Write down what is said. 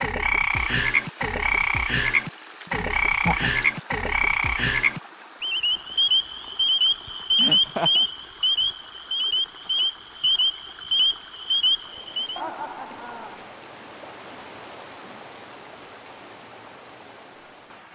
(no speech)